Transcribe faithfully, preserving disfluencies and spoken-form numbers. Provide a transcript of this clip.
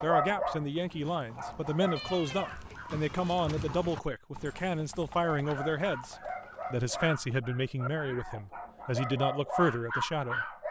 There are gaps in the Yankee lines, but the men have closed up, and they come on at the double quick with their cannon still firing over their heads. That his fancy had been making merry with him, as he did not look further at the shadow.